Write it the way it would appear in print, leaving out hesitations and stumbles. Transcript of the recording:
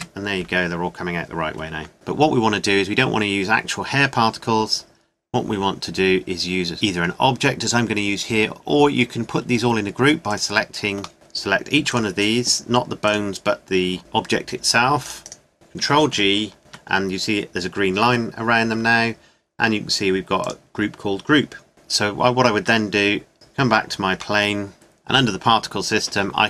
And there you go, they're all coming out the right way now. But what we want to do is we don't want to use actual hair particles. What we want to do is use either an object, as I'm going to use here, or you can put these all in a group by select each one of these, not the bones but the object itself. Control G, and you see there's a green line around them now, and you can see we've got a group called group. So what I would then do, come back to my plane, and under the particle system I